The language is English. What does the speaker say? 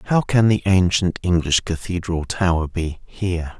How can the ancient English cathedral tower be here?